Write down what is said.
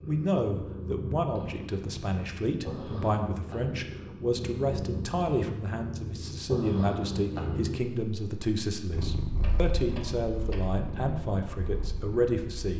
We know that one object of the Spanish fleet, combined with the French, was to wrest entirely from the hands of His Sicilian Majesty his kingdoms of the two Sicilies. 13 sail of the line and 5 frigates are ready for sea.